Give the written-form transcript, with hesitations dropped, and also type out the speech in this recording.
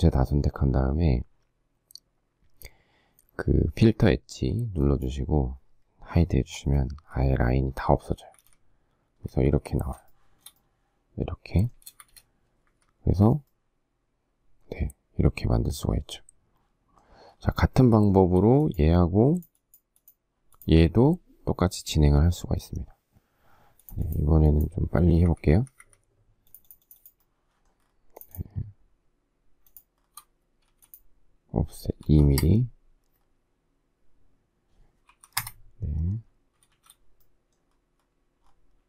전체 다 선택한 다음에 그 필터 엣지 눌러주시고 하이드 해주시면 아예 라인이 다 없어져요. 그래서 이렇게 나와요. 이렇게. 그래서 네, 이렇게 만들 수가 있죠. 자, 같은 방법으로 얘하고 얘도 똑같이 진행을 할 수가 있습니다. 네, 이번에는 좀 빨리 해볼게요. 네. 옵셋 2mm. 네.